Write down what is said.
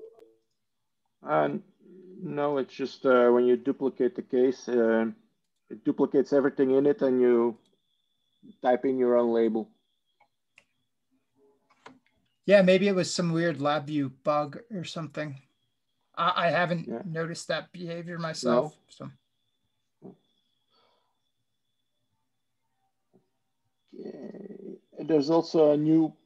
No, it's just when you duplicate the case, it duplicates everything in it and you type in your own label. Yeah, maybe it was some weird LabVIEW bug or something. I haven't noticed that behavior myself. No. So. Okay. There's also a new